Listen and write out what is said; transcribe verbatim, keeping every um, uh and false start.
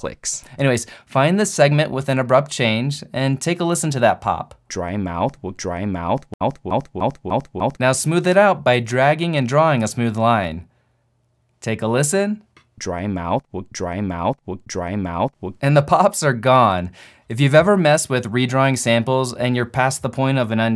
clicks. Anyways, find the segment with an abrupt change and take a listen to that pop. Dry mouth, dry mouth, mouth, mouth, mouth, mouth, mouth. Now smooth it out by dragging and drawing a smooth line. Take a listen. Dry mouth, dry mouth, dry mouth. And the pops are gone. If you've ever messed with redrawing samples and you're past the point of an